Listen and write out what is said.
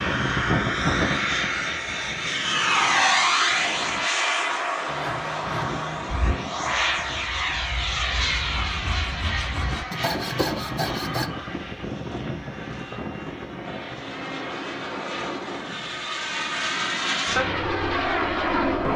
(no speech)